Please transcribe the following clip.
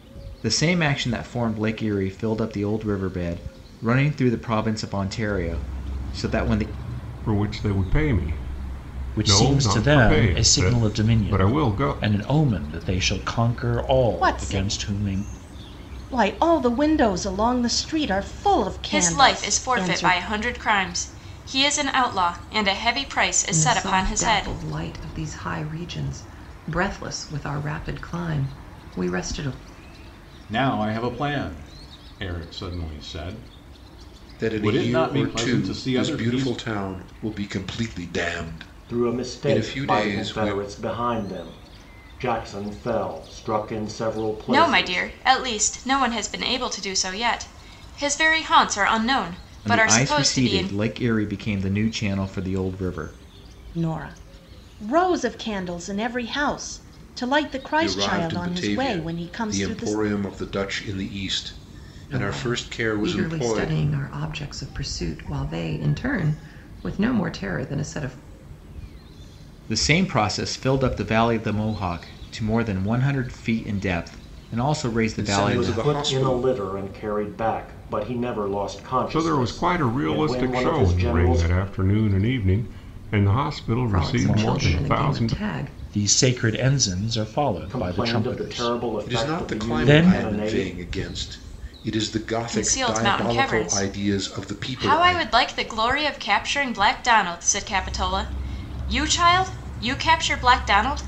The same action that formed Lake Erie filled up the old riverbed, running through the province of Ontario, so that when the... For which they would pay me. Which seems to them a signal of dominion, but I will go, and an omen that they shall conquer all against whom they... Why, all the windows along the street are full of candles. His life is forfeit by 100 crimes. He is an outlaw, and a heavy price is set upon his head. In the soft light of these high regions, breathless with our rapid climb, we rested. Now I have a plan, Eric suddenly said. That in a year or two, this beautiful town will be completely damned. Through a mistake by the Confederates behind them, Jackson fell, struck in several places. No, my dear. At least, no one has been able to do so yet. His very haunts are unknown, but are supposed to be in... Lake Erie became the new channel for the old river. Nora, rows of candles in every house to light the Christ child on his way when he comes through the emporium of the Dutch in the east, and our first care was eagerly studying our objects of pursuit, while they, in turn, with no more terror than a set of... The same process filled up the valley of the Mohawk to more than 100 feet in depth, and also raised the valley of the... He was put in a litter and carried back, but he never lost consciousness. So there was quite a realistic show during that afternoon and evening, and the hospital received more than 1,000... These sacred ensigns are followed by the trumpeters. It is not the climate I am inveighing against. It is the Gothic diabolical ideas of the people. How I would like the glory of capturing Black Donald, said Capitola. You, child? You capture Black Donald?